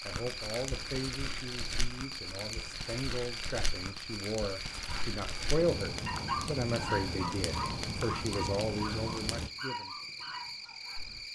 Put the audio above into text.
I hope all the praises she received and all the spangled trappings she wore did not spoil her, but I'm afraid they did, for she was always overmuch given.